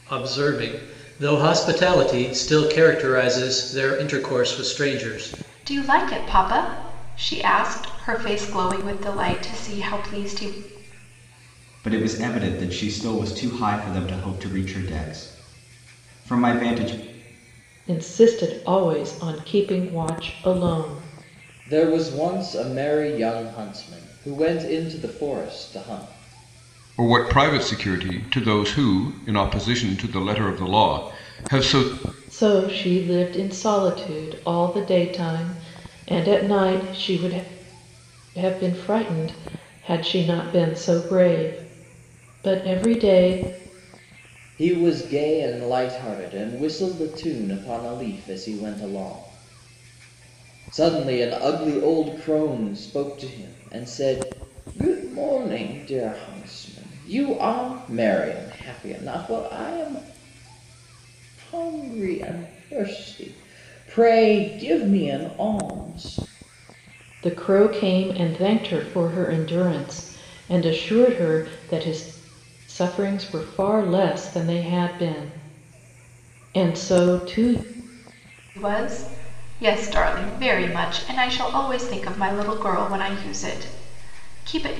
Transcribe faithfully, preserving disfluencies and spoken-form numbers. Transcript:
Observing, though hospitality still characterizes their intercourse with strangers. Do you like it, Papa? She asked, her face glowing with delight to see how pleased he... But it was evident that she still was too high for them to hope to reach her decks. From my vantage... insisted always on keeping watch alone. There was once a merry young huntsman who went into the forest to hunt. Or what private security to those who, in opposition to the letter of the law, have so... So she lived in solitude all the daytime, and at night she would ha have been frightened had she not been so brave. But every day... he was gay and light-hearted, and whistled a tune upon a leaf as he went along. Suddenly an ugly old crone spoke to him, and said, "Good morning, dear huntsman. You are merry and happy enough, while I am hungry and thirsty. Pray give me an alms." The crow came and thanked her for her endurance, and assured her that his sufferings were far less than they had been. And so, too, he was? Yes, darling, very much, and I shall always think of my little girl when I use it. Keep it